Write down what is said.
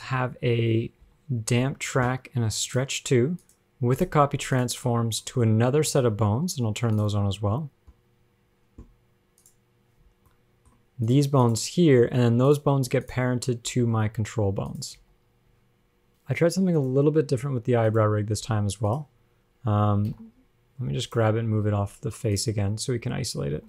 have a damp track and a stretch 2 with a copy transforms to another set of bones, and I'll turn those on as well. These bones here, and then those bones get parented to my control bones. I tried something a little bit different with the eyebrow rig this time as well. Let me just grab it and move it off the face again so we can isolate it.